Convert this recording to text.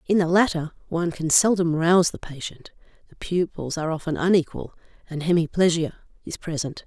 In the latter, one can seldom rouse the patient. The pupils are often unequal, and hemiplegia is present.